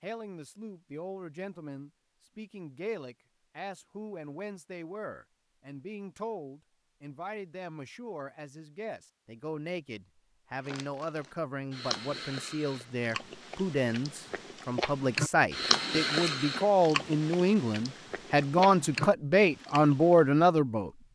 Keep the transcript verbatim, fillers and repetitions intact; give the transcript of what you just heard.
Hailing the sloop, the older gentleman, speaking Gaelic, asked who and whence they were, and being told, invited them ashore as his guests. They go naked, having no other covering but what conceals their pudends from public sight. It would be called in New England, had gone to cut bait on board another boat.